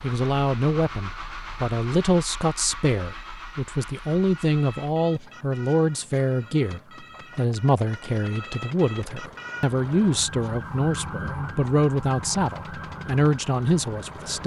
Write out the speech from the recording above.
He was allowed no weapon but a little Scots spear, which was the only thing of all her lord's fair gear that his mother carried to the wood with her. Never used stirrup nor spur, but rode without saddle, and urged on his horse with a stick.